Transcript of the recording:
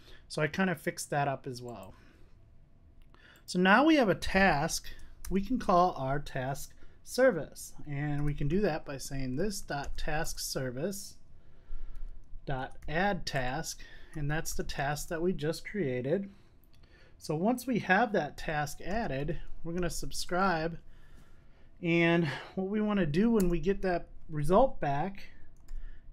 So I kind of fixed that up as well. So now we have a task we can call our task service, and we can do that by saying this.taskService.addTask, and that's the task that we just created. So once we have that task added, we're going to subscribe, and what we want to do when we get that result back